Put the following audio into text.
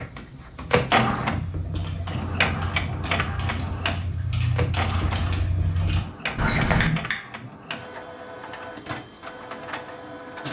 (no speech)